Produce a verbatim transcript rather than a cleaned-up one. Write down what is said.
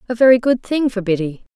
A very good thing for Biddy.